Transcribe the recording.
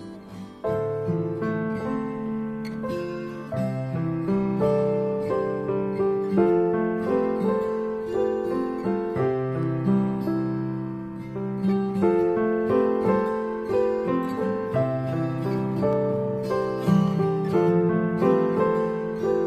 (no speech)